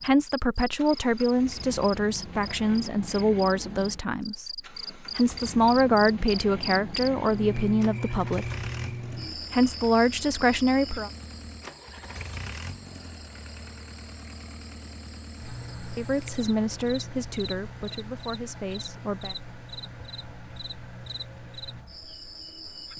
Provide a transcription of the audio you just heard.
hence the perpetual turbulence, disorders, factions, and civil wars of those times, hence the small regard paid to a character or the opinion of the public, hence the large discretionary favorites, his ministers, his tutor, butchered before his face, or